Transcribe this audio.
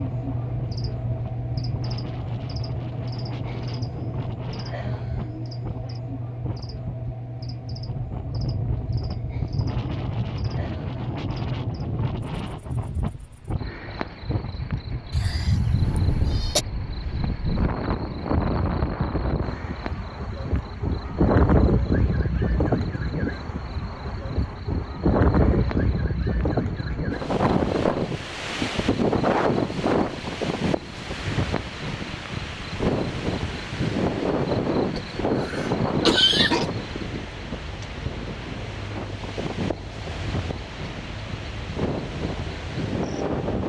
(no speech)